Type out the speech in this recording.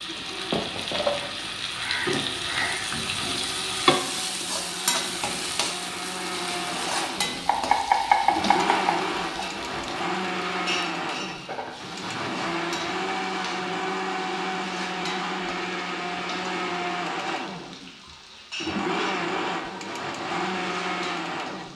(no speech)